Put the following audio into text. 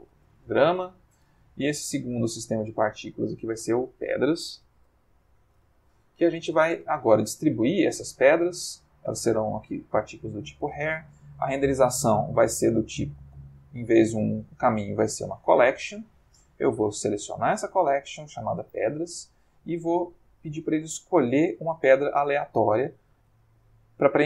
grama. E esse segundo sistema de partículas aqui vai ser o pedras. Que a gente vai agora distribuir essas pedras. Elas serão aqui partículas do tipo Hare. A renderização vai ser do tipo, em vez de um caminho, vai ser uma collection. Eu vou selecionar essa collection, chamada pedras, e vou pedir para ele escolher uma pedra aleatória para